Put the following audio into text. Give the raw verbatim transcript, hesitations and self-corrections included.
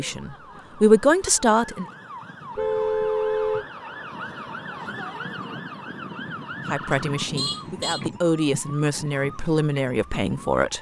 We were going to start in typewriting machine without the odious and mercenary preliminary of paying for it.